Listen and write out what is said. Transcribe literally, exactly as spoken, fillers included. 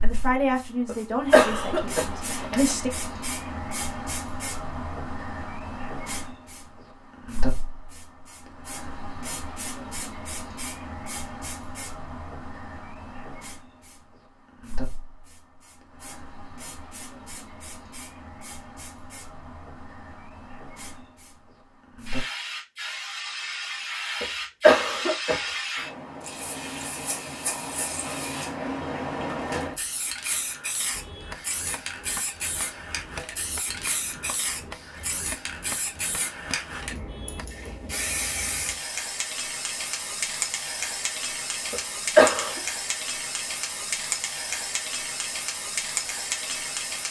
And the Friday afternoons, they don't have these citations. And they stick. The the